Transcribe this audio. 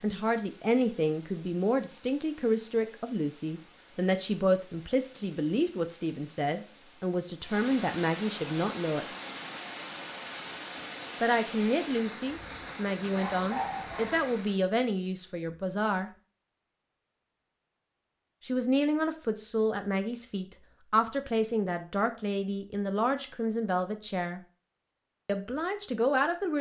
and hardly anything could be more distinctly characteristic of Lucy than that she both implicitly believed what Stephen said and was determined that Maggie should not know it. "But I can knit, Lucy," Maggie went on, "if that will be of any use for your bazaar." She was kneeling on a footstool at Maggie's feet after placing that dark lady in the large crimson velvet chair. "Obliged to go out of the room